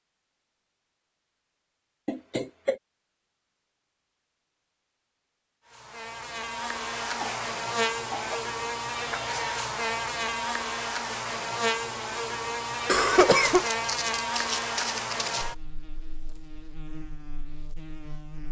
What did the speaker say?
(no speech)